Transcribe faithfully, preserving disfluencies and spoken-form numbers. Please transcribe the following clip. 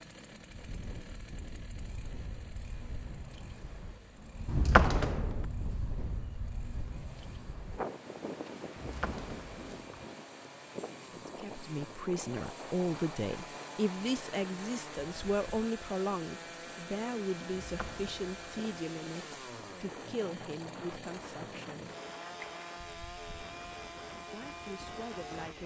Kept me prisoner all the day. If this existence were only prolonged, there would be sufficient tedium in it to kill him with consumption. Life was rugged like